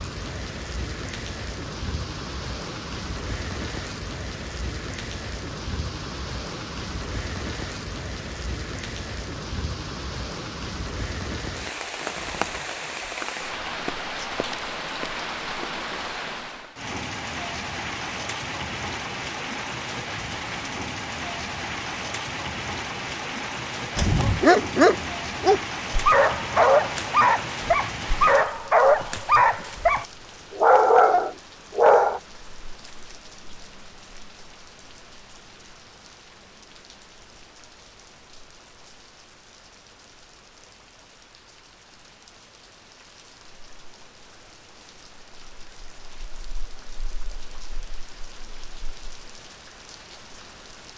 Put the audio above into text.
(no speech)